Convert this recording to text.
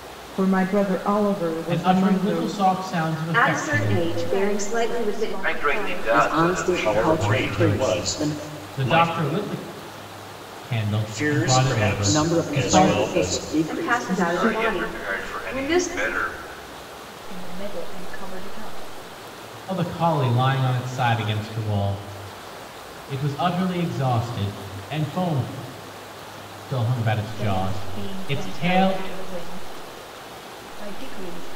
For my brother Oliver was among little soft sounds of affection. At a certain age, bearing slightly within his honesty and culture than the doctor lit the candle, fears perhaps number of concerns and passes out of the body. In this the collie lying on its side against the wall. It was utterly exhausted, and foam still hung about its jaws. Its tail